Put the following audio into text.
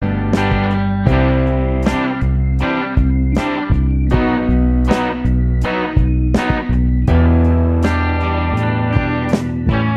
(no speech)